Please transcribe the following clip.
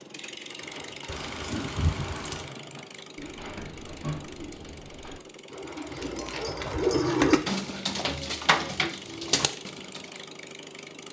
(no speech)